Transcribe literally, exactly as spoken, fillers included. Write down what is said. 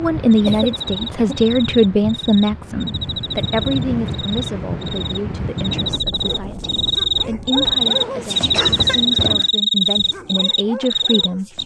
No one in the United States has dared to advance the maxim that everything is permissible with a view to the interests of society. An incarnate adaptation seems to have been invented in an age of freedom